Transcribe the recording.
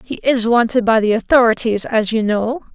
He is wanted by the authorities, as you know.